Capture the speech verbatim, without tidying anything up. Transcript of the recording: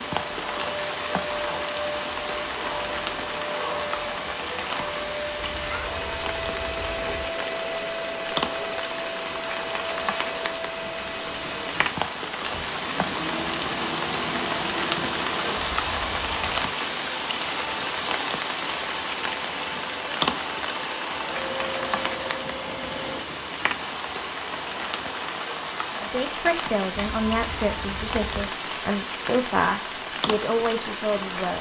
Big brick building on the outskirts of the city, and so far, he had always fulfilled his word.